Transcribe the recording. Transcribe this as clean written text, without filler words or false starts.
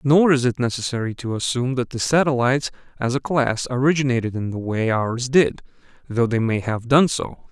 Nor is it necessary to assume that the satellites as a class originated in the way ours did, though they may have done so.